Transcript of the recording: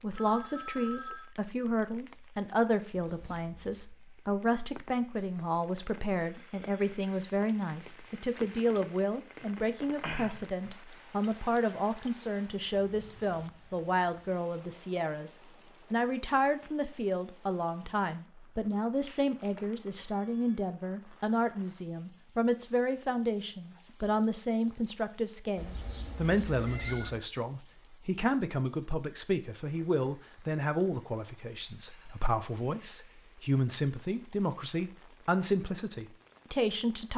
With logs of trees, a few hurdles, and other field appliances, a rustic banqueting hall was prepared, and everything was very nice. It took a deal of will and breaking of precedent on the part of all concerned to show this film The Wild Girl of the Sierras, and I retired from the field a long time. But now this same Eggers is starting in Denver an art museum from its very foundations, but on the same constructive scale. The mental element is also strong. He can become a good public speaker, for he will then have all the qualifications: a powerful voice, human sympathy, democracy, and simplicity. To